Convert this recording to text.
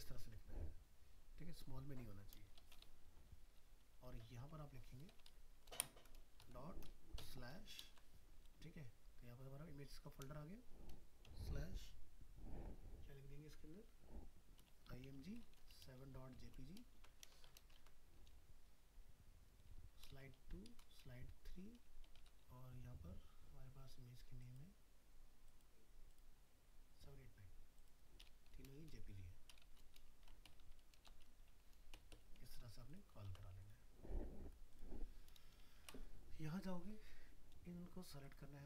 इस तरह से लिखना है, ठीक है, स्मॉल में नहीं होना चाहिए। और यहाँ पर आप लिखेंगे ./ ठीक है, तो यहाँ पर हमारा इमेज का फोल्डर आ गया, / क्या लिख देंगे इसके अंदर img7.jpg स्लाइड 2 स्लाइड 3 और यहाँ पर हमारे पास इमेज के नेम है 789, तीनों ही जेपीजी है। इस तरह से आपने कॉल करा लेना है। यहाँ जाओगे, इनको सेलेक्ट करना है।